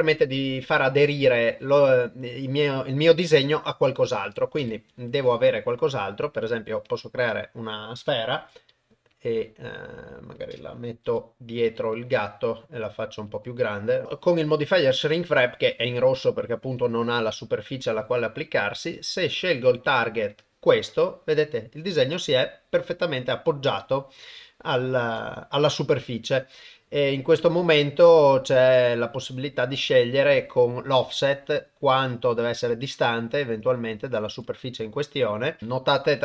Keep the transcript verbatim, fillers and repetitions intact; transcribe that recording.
permette di far aderire lo, il, mio, il mio disegno a qualcos'altro. Quindi devo avere qualcos'altro, per esempio posso creare una sfera e eh, magari la metto dietro il gatto e la faccio un po' più grande. Con il modifier shrink wrap, che è in rosso perché appunto non ha la superficie alla quale applicarsi, se scelgo il target questo, vedete, il disegno si è perfettamente appoggiato alla, alla superficie. E in questo momento c'è la possibilità di scegliere con l'offset quanto deve essere distante eventualmente dalla superficie in questione. Notate